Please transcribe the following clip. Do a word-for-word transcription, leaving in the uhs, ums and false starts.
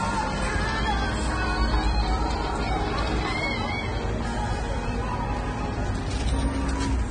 (no speech)